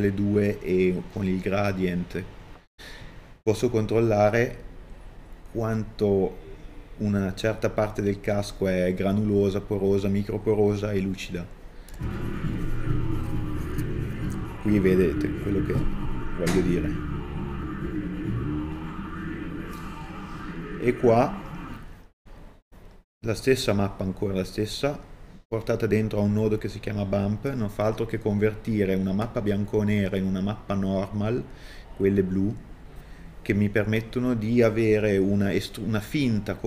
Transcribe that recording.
le 2 e con il gradient posso controllare quanto una certa parte del casco è granulosa, porosa, microporosa e lucida. Qui vedete quello che voglio dire. E qua la stessa mappa, ancora la stessa, portata dentro a un nodo che si chiama bump, non fa altro che convertire una mappa bianco-nera in una mappa normal, quelle blu, che mi permettono di avere una finta